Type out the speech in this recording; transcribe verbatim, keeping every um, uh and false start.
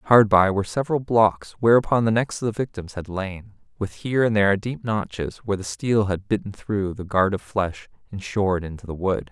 Hard by were several blocks whereupon the necks of the victims had lain, with here and there deep notches where the steel had bitten through the guard of flesh and shored into the wood.